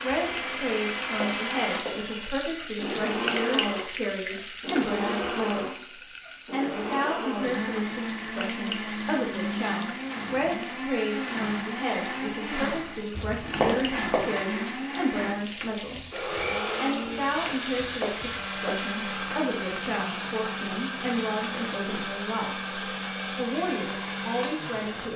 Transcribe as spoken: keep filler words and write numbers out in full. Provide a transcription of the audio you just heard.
Red carries on the head, which is purposely right here, carries temporary gold. And the scout compares to the expression of a good shell. Red carries on the head, which is purposely right here, carries temporary muzzle. And the scout compares to the expression of a good shell, sportsman, and loves an ordinary life. The warrior always ready to